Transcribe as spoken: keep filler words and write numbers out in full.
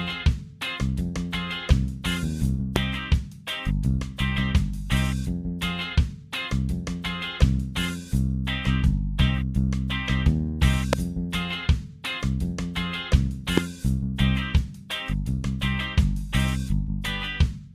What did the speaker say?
(no speech)